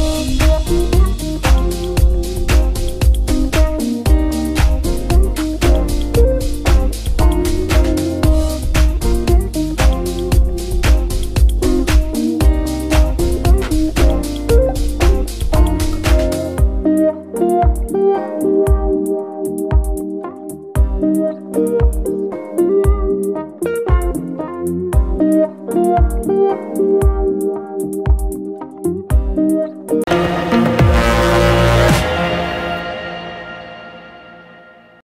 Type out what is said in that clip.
(no speech)